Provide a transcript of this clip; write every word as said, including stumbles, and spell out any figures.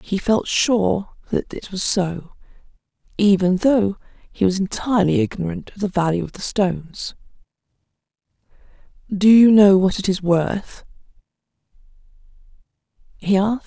He felt sure that this was so, even though he was entirely ignorant of the value of the stones. "Do you know what it is worth?" he asked.